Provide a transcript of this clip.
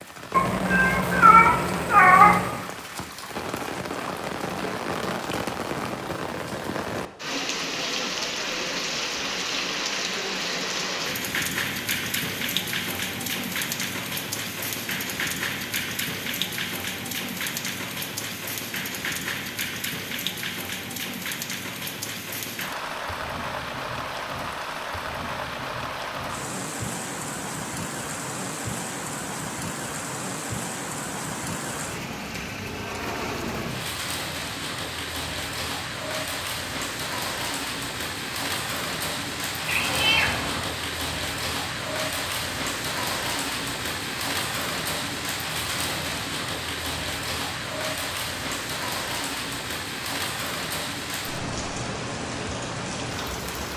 (no speech)